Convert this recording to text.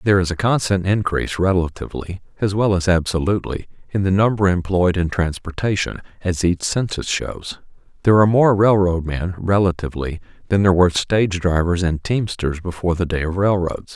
There is a constant increase relatively, as well as absolutely, in the number employed in transportation, as each census shows. There are more railroad men, relatively, than there were stage drivers and teamsters before the day of railroads.